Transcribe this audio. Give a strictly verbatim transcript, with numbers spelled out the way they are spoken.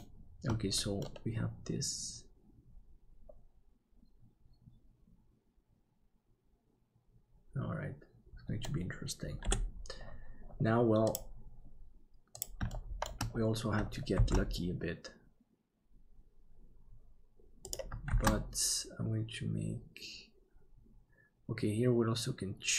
Okay, so we have this. All right, it's going to be interesting. Now, well, we also have to get lucky a bit. But I'm going to make, okay, here we also can